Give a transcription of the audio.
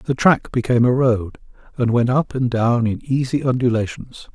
The track became a road and went up and down in easy undulations.